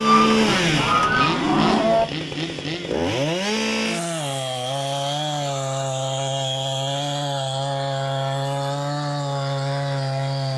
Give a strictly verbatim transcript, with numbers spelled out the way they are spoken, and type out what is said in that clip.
(no speech)